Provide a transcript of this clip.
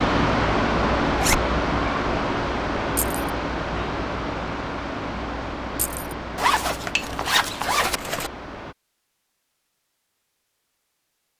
(no speech)